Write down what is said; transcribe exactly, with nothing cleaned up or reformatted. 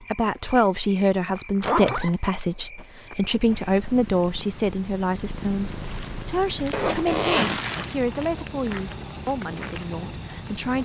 About twelve she heard her husband's step in the passage, and tripping to open the door, she said in her lightest tones, "Tertius, come in here. Here is a letter for you." All money getting north, and trying